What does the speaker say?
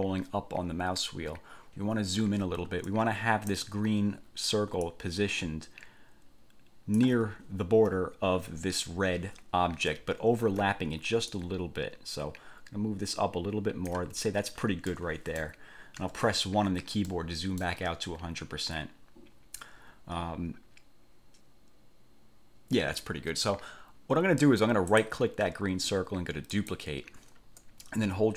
scrolling up on the mouse wheel. We want to zoom in a little bit. We want to have this green circle positioned near the border of this red object, but overlapping it just a little bit. So I'm going to move this up a little bit more. Let's say that's pretty good right there. And I'll press 1 on the keyboard to zoom back out to 100%. Yeah, that's pretty good. So what I'm going to do is I'm going to right-click that green circle and go to duplicate, and then hold